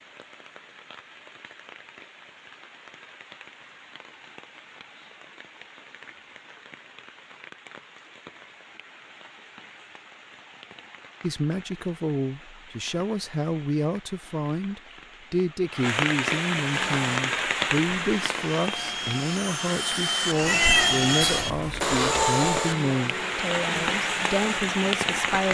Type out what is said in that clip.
His magic of all, to show us how we are to find dear Dicky, who is in mankind. Do this for us, and on our hearts we swore we'll never ask you for anything more. Tails, damp as most aspire